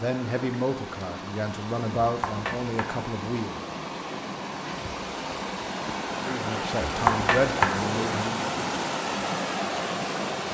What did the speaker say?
Then heavy motorcars began to run about on only a couple of wheels. These upset Tom dreadfully and made him